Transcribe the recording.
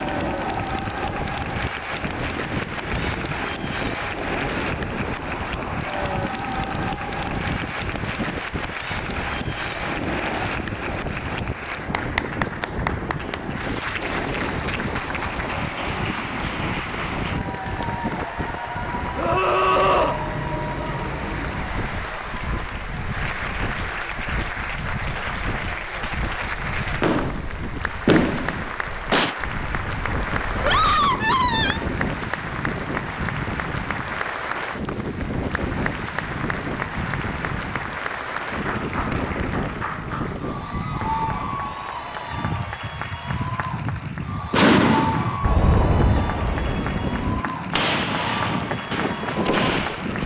(no speech)